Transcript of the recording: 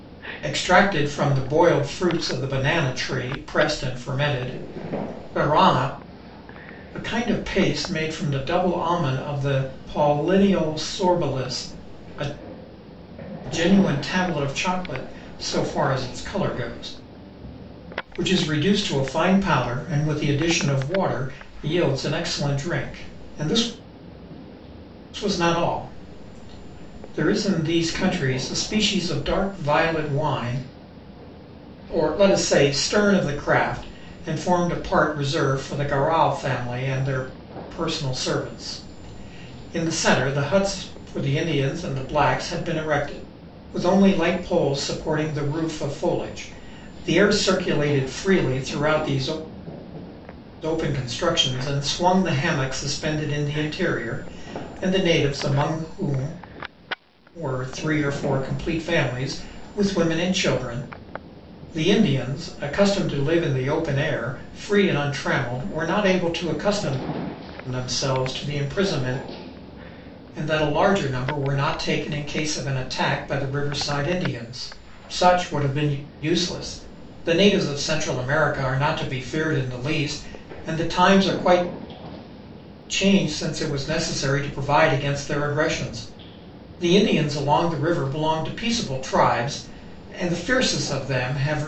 extracted from the boiled fruits of the banana tree, pressed and fermented. Guarana, a kind of paste made from the double almond of the Paullinia sorbilis, a genuine tablet of chocolate so far as its color goes, which is reduced to a fine powder and with the addition of water yields an excellent drink. And this was not all. There is in these countries a species of dark violet wine, or let us say stern of the craft, and formed a part reserved for the Garal family and their personal servants. In the center, the huts for the Indians and the blacks had been erected, with only light poles supporting the roof of foliage. The air circulated freely throughout these open constructions and swung the hammock suspended in the interior, and the natives, among whom were 3 or 4 complete families with women and children. The Indians, accustomed to live in the open air, free and untrammeled, were not able to accustom themselves to the imprisonment, and that a larger number were not taken in case of an attack by the riverside Indians. Such would have been useless. The natives of Central America are not to be feared in the least, and the times are quite changed since it was necessary to provide against their aggressions. The Indians along the river belong to peaceable tribes, and the fiercest of them have